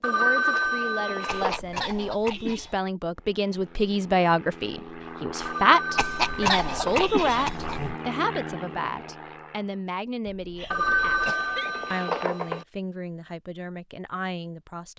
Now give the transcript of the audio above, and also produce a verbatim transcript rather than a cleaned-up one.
The Words of Three Letters lesson in the Old Blue Spelling Book begins with Piggy's biography. He was fat, he had the soul of a rat, the habits of a bat, and the magnanimity of a cat. Smiled grimly, fingering the hypodermic and eyeing the prostate.